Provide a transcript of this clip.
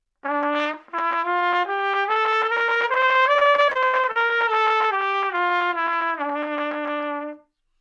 (no speech)